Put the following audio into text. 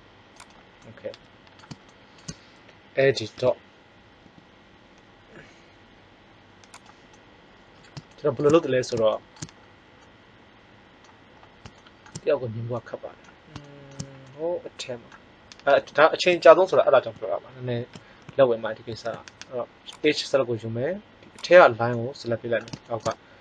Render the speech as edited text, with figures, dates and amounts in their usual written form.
Okay, editor.ကျွန်တော်ဘယ်လိုလုပ်တယ်လဲဆိုတော့တယောက်ကိုမြင်ဖို့ခက်ပါတယ်ဟိုအထက်မှာဒါအချိန်ကြာဆုံးဆိုတာအဲ့ဒါကြောင့်ပြောတာပါနည်းနည်းလက်ဝင်မှဒီကိစ္စအဲ့တော့ page select ကိုယူမယ်အထက်က line ကို select ပေးလိုက်မယ်အောက်က